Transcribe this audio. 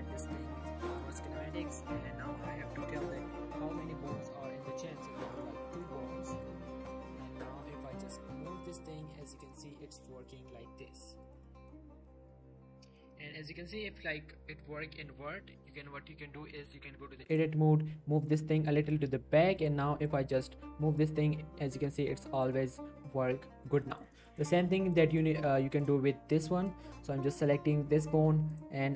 this thing was kinematics, and now I have to tell that how many bones are in the chain. So there are like 2 bones, and now if I just move this thing, as you can see, it's working like this. And as you can see, if like it work invert, what you can do is you can go to the edit mode, move this thing a little to the back, and now if I just move this thing, as you can see, it's always work good now. The same thing that you can do with this one. So I'm just selecting this bone, and